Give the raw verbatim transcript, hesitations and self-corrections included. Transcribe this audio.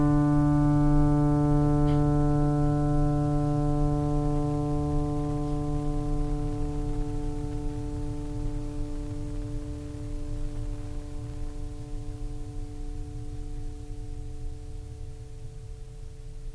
(no speech)